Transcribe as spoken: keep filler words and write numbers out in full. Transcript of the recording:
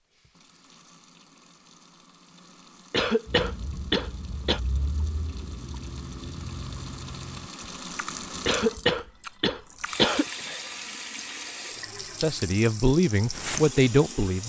Necessity of believing what they don't believe